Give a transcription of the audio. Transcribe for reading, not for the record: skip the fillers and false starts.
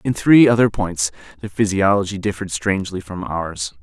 In 3 other points, their physiology differed strangely from ours.